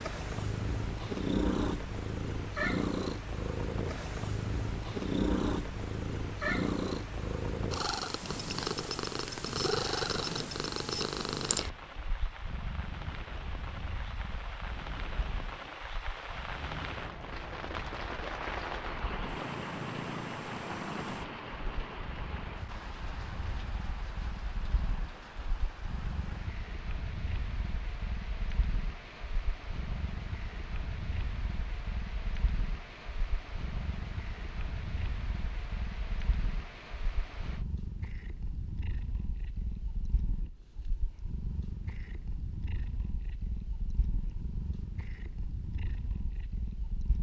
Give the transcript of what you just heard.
(no speech)